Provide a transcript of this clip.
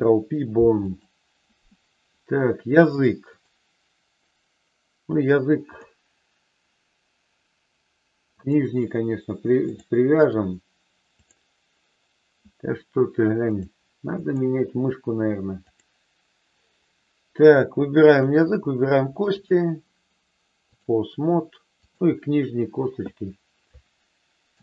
Тралпибон. Так, язык. Ну, язык нижний, конечно, привяжем. Да что ты, глянь. Надо менять мышку, наверное. Так, выбираем язык, выбираем кости. Осмод. Ну и к нижней косточке.